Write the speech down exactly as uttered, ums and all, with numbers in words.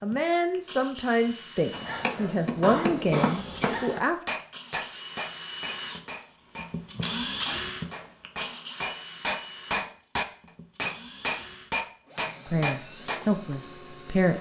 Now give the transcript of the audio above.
A man sometimes thinks he has won the game who after prayer, helpless, parent,